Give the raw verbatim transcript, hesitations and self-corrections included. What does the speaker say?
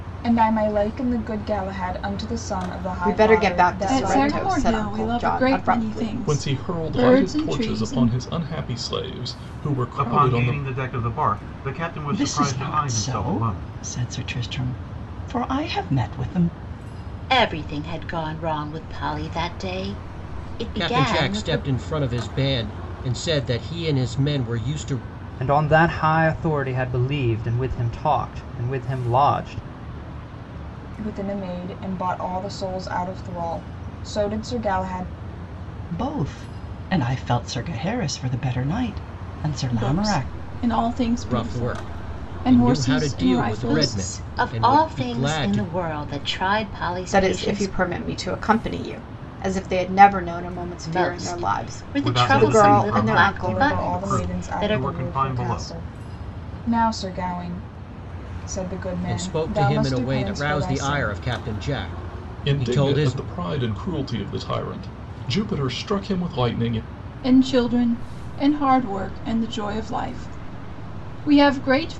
And I may liken the good Galahad unto the son of the high We better get back to Sorrento, said Uncle John abruptly. Whence he hurled all his torches upon his unhappy slaves, who were crowded upon on gaining the... the deck of the bark, the captain was this surprised to find himself so, alone. Said Sir Tristram, for I have met with them. Everything had gone wrong with Polly that day. It began Captain Jack stepped in front of his band and said that he and his men were used to... And on that high authority had believed, and with him talked, and with him lodged. Within a maid, and bought all the souls out of thrall. So did Sir Galahad. Both. And I felt Sir Gaheris for the better knight, and Sir Lamorak. In all things rough work. And horses how to deal and with rifles. Of and all things in the world that tried Polly's That is, if you permit me to accompany you. As if they had never known a moment's fear in their lives. With the troublesome little black buttons that are confined below. Now, Sir Gawain, said the good man, and spoke to him in a way that roused the ire of Captain Jack. Indignant at the pride and cruelty of the tyrant, Jupiter struck him with lightning. And children, and hard work, and the joy of life. We have great